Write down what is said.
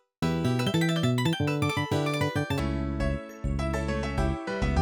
(no speech)